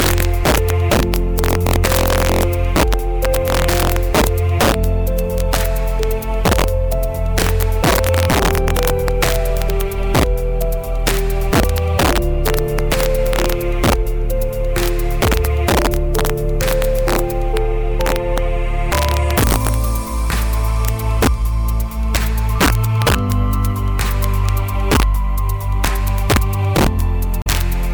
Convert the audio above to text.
(no speech)